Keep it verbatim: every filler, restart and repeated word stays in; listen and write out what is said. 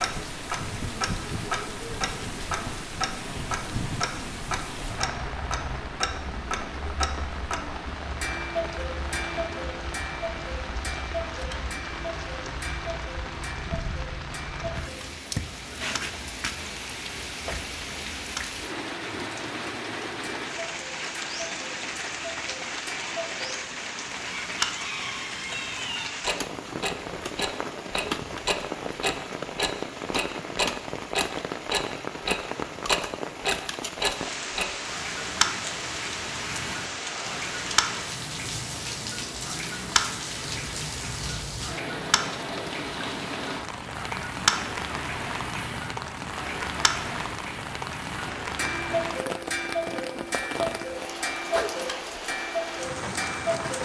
(no speech)